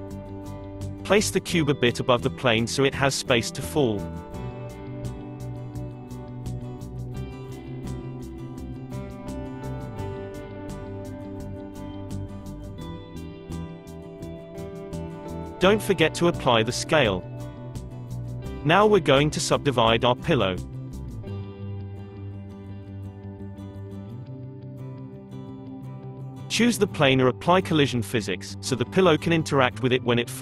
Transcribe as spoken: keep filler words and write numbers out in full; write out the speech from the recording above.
Place the cube a bit above the plane so it has space to fall. Don't forget to apply the scale. Now we're going to subdivide our pillow. Choose the plane or apply collision physics, so the pillow can interact with it when it falls.